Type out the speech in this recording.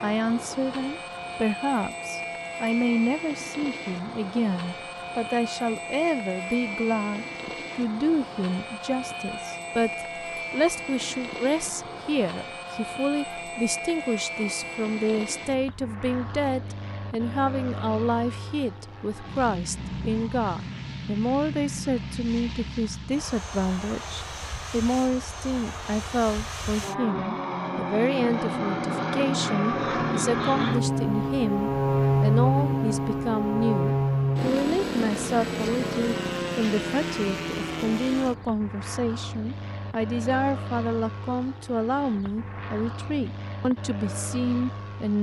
I answered them, Perhaps I may never see him again, but I shall ever be glad to do him justice. But lest we should rest here, he fully distinguished this from the state of being dead and having our life hid with Christ in God. The more they said to me to his disadvantage, the more esteem I felt for him. The very end of mortification is accomplished in him, and all is become new. To relieve myself a little from the fatigue of continual conversation, I desire Father Lacombe to allow me a retreat, want to be seen